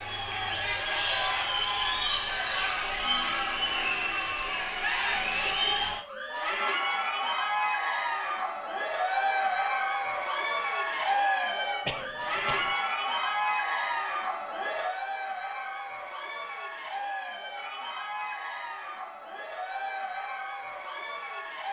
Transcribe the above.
(no speech)